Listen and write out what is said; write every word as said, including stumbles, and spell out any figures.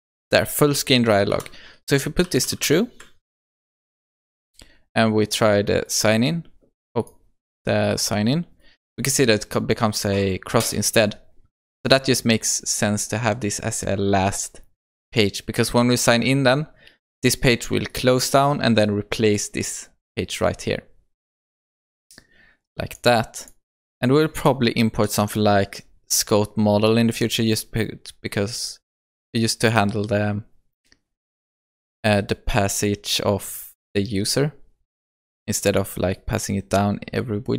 There, full screen dialog. So if we put this to true, and we try the sign in, oh, the sign in, we can see that it becomes a cross instead. So that just makes sense to have this as a last page, because when we sign in then, this page will close down and then replace this page right here. Like that. And we'll probably import something like Scout model in the future, just because just to handle the uh, the passage of the user instead of like passing it down every widget.